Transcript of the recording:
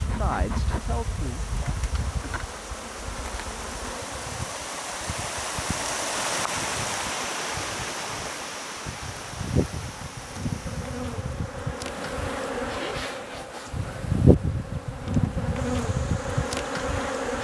sides to tell truth.